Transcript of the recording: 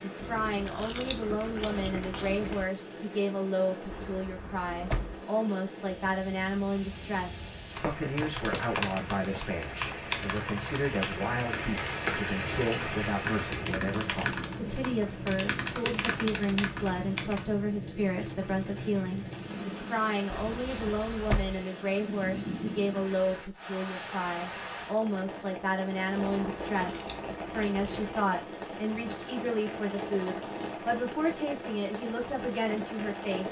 Descrying only the lone woman and the gray horse, he gave a low, peculiar cry, almost like that of an animal in distress. Buccaneers were outlawed by the Spanish and were considered as wild beasts to be killed without mercy whenever caught. The pity of Ferd cooled the fever in his blood and swept over his spirit the breath of healing. Descrying only the lone woman and the gray horse, he gave a low, peculiar cry, almost like that of an animal in distress, suffering as she thought, and reached eagerly for the food. But before tasting it, he looked up again into her face,